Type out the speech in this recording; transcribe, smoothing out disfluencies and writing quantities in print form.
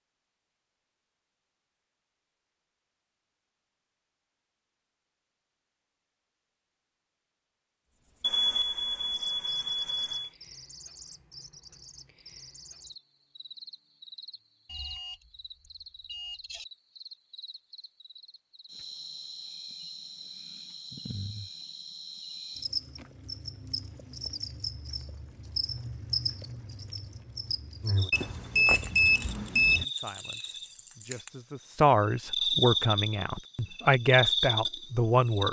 Silence, just as the stars were coming out. I gasped out the one word.